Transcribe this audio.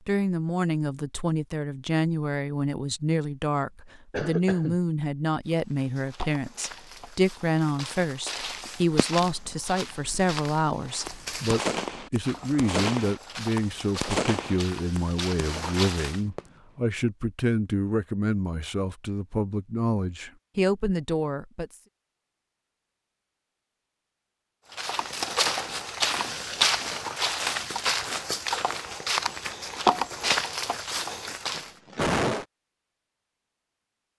During the morning of the 23rd of January, when it was nearly dark, but the new moon had not yet made her appearance, Dick ran on first. He was lost to sight for several hours. But is it reason that, being so particular in my way of living, I should pretend to recommend myself to the public knowledge? He opened the door, but...